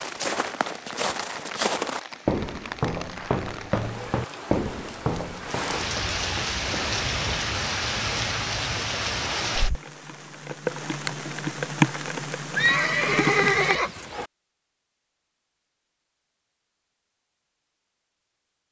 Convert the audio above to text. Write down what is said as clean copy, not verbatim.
(no speech)